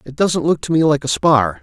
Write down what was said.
It doesn't look to me like a spar.